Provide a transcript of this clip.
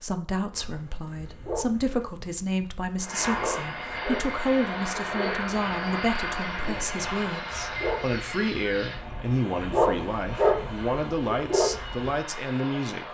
Some doubts were implied, some difficulties named by Mr. Swixon, who took hold of Mr. Thornton's arm the better to impress his words. He wanted free air, and he wanted free life. He wanted the lights and the music.